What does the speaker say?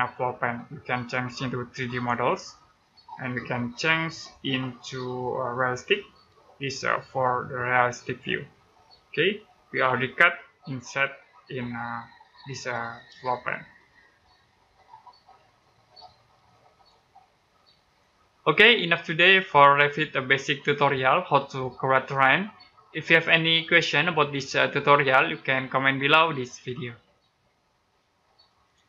floor plan. You can change into 3D models, and you can change into realistic. This for the realistic view. Okay, we already cut inside in this floor plan. Okay, enough today for Revit basic tutorial how to create terrain. If you have any question about this tutorial, you can comment below this video.